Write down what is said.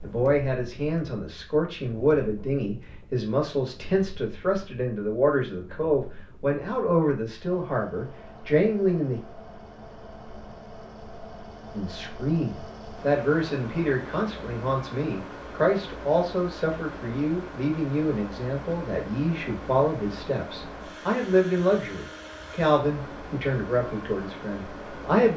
The boy had his hands on the scorching wood of a dinghy, his muscles tensed to thrust it into the waters of the cove, when out over the still harbor, jangling in the and screamed. That verse in Peter constantly haunts me. Christ also suffered for you, leaving you an example that ye should follow his steps. I have lived in luxury. Calvin, he turned abruptly toward his friend, I have